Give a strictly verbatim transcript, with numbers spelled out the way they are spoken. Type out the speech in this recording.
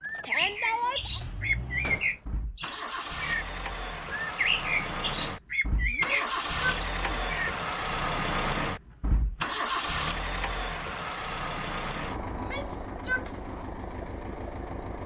Ten dollars? Mister